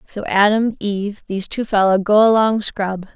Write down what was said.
So Adam, Eve, these two fella go along scrub.